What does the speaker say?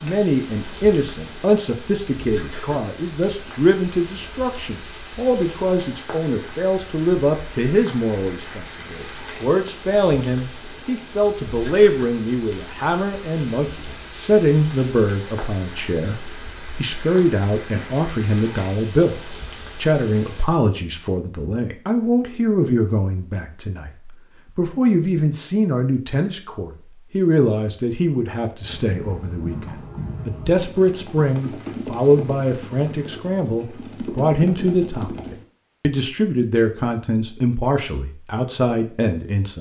Many an innocent, unsophisticated car is thus driven to destruction, all because its owner fails to live up to his moral responsibility. Words failing him, he fell to belaboring me with a hammer and monkey. Setting the bird upon a chair, he scurried out and offered him a $1 bill, chattering apologies for the delay. "I won't hear of your going back tonight, before you've even seen our new tennis court." He realized that he would have to stay over the weekend. A desperate spring, followed by a frantic scramble, brought him to the top of it. They distributed their contents impartially, outside and inside.